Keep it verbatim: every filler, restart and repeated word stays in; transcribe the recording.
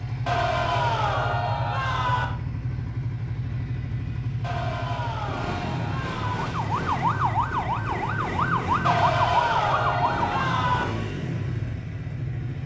(no speech)